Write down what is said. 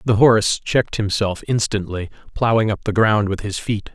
The horse checked himself instantly, plowing up the ground with his feet.